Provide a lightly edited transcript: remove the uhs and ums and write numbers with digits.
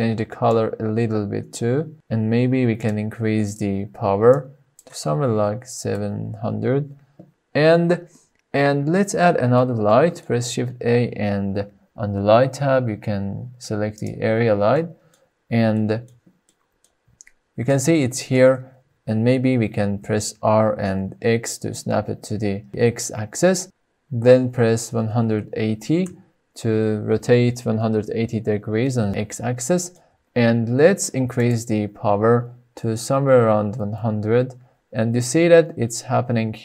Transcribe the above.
change the color a little bit too, and maybe we can increase the power to somewhere like 700, and let's add another light. Press Shift A, and on the light tab you can select the area light, and you can see it's here, and maybe we can press R and X to snap it to the X axis, then press 180 to rotate 180 degrees on X axis, and let's increase the power to somewhere around 100, and you see that it's happening